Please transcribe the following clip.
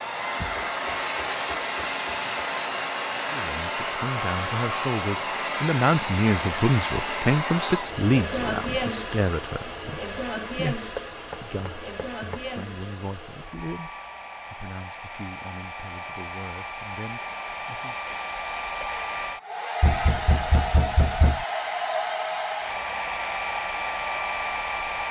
Hung down to her shoulders, and the mountaineers of Hunsrück came from 6 leagues around to stare at her. "Yes," she gasped in a trembling voice, "I see him." She pronounced a few unintelligible words, and then, as he